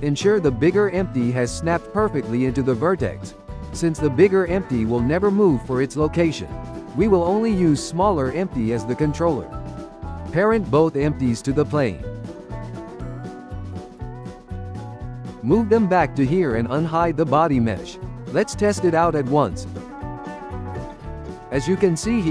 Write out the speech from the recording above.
Ensure the bigger empty has snapped perfectly into the vertex. Since the bigger empty will never move for its location, we will only use smaller empty as the controller. Parent both empties to the plane. Move them back to here and unhide the body mesh. Let's test it out at once. As you can see